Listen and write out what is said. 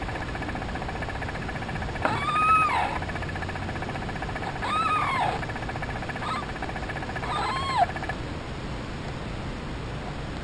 (no speech)